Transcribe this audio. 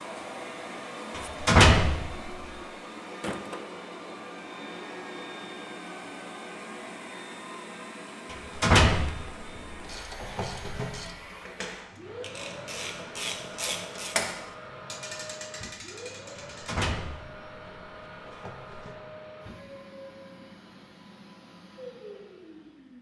(no speech)